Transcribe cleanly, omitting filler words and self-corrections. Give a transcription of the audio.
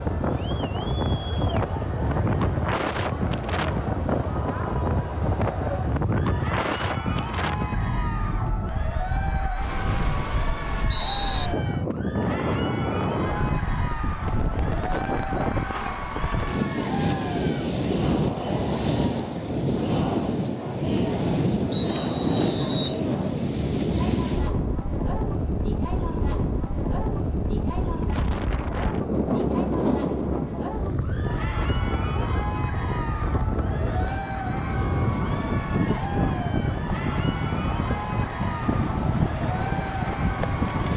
(no speech)